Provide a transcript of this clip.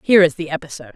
Here is the episode.